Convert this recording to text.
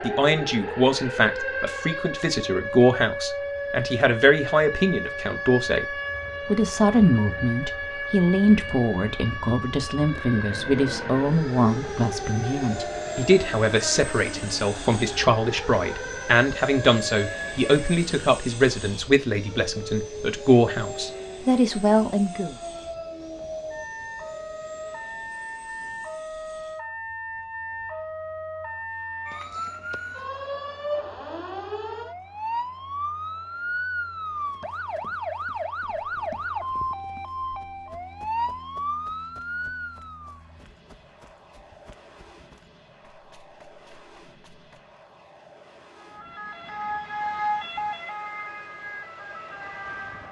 The Iron Duke was in fact a frequent visitor at Gore House, and he had a very high opinion of Count d'Orsay. With a sudden movement, he leaned forward and covered the slim fingers with his own warm, clasping hand. He did, however, separate himself from his childish bride, and, having done so, he openly took up his residence with Lady Blessington at Gore House. That is well and good.